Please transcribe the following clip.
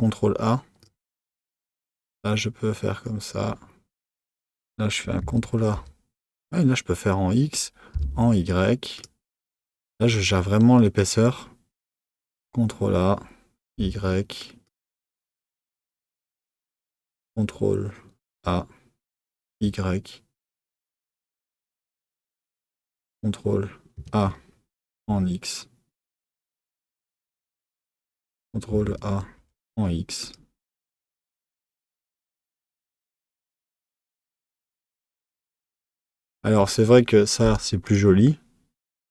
CTRL A. Là, je peux faire comme ça. Là, je fais un CTRL A. Et là, je peux faire en X, en Y. Là, je gère vraiment l'épaisseur. CTRL A, Y. CTRL A, Y. CTRL A en X. CTRL A en X. Alors c'est vrai que ça c'est plus joli.